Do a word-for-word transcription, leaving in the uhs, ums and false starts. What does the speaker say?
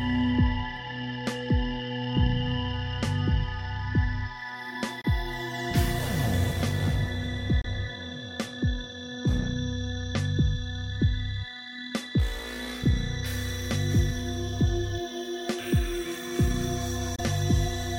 (no speech)